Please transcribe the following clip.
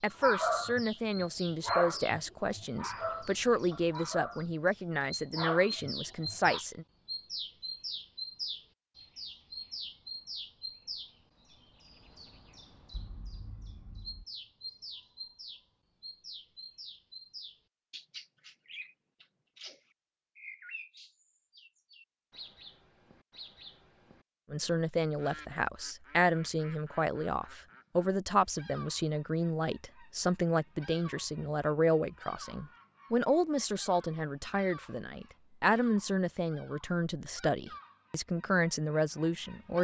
At first, Sir Nathaniel seemed disposed to ask questions, but shortly gave this up when he recognized that the narration was concise and when Sir Nathaniel left the house, Adam seeing him quietly off. Over the tops of them was seen a green light, something like the danger signal at a railway crossing. When old Mr. Salton had retired for the night, Adam and Sir Nathaniel returned to the study. His concurrence in the resolution, or